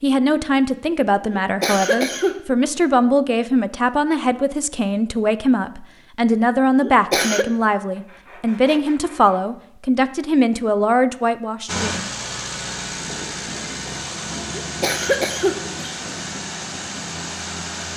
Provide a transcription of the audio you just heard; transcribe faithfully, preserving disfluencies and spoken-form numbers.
He had no time to think about the matter, however, for Mister Bumble gave him a tap on the head with his cane to wake him up, and another on the back to make him lively, and bidding him to follow, conducted him into a large whitewashed room.